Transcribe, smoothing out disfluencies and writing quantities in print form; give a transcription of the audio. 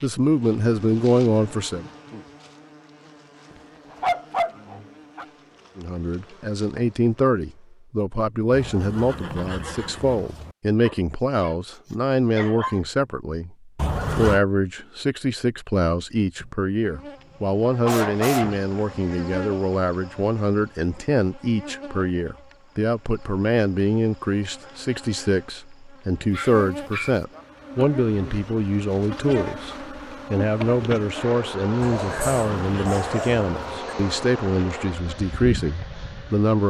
This movement has been going on for 1700 as in 1830, though population had multiplied 6-fold. In making plows, 9 men working separately will average 66 plows each per year, while 180 men working together will average 110 each per year, the output per man being increased 66 2/3%. 1 billion people use only tools and have no better source and means of power than domestic animals. These staple industries was decreasing. The number